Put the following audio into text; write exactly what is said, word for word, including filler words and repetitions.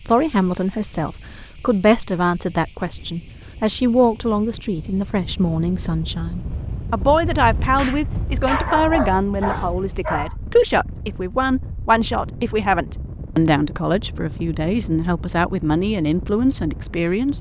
Laurie Hamilton herself could best have answered that question as she walked along the street in the fresh morning sunshine. A boy that I've palled with is going to fire a gun when the poll is declared. Two shots if we've won, one shot if we haven't. And down to college for a few days and help us out with money and influence and experience.